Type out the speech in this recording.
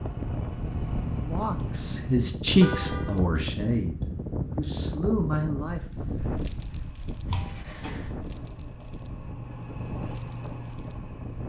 Locks his cheeks o'ershade, who slew my life.